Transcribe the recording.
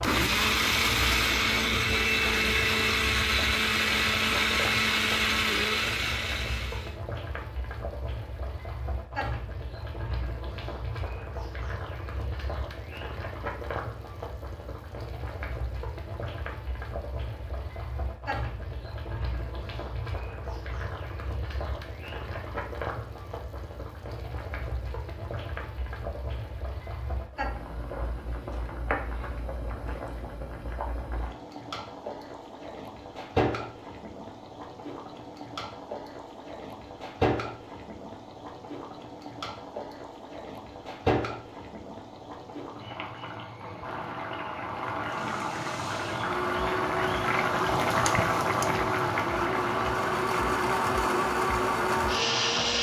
(no speech)